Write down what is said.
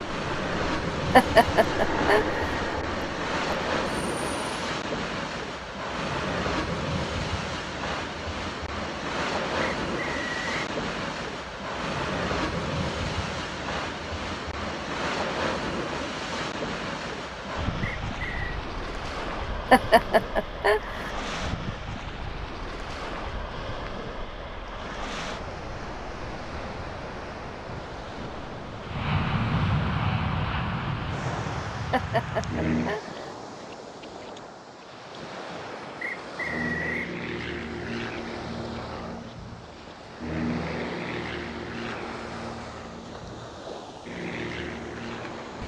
(no speech)